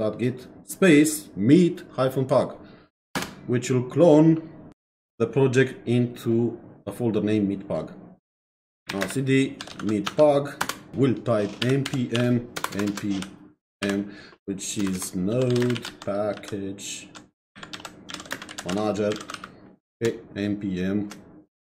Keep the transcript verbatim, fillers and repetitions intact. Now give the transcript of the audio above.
git space meet hyphen pug, which will clone the project into a folder named meetpug. Now cd meetpug will type npm npm, which is node package manager. Okay, npm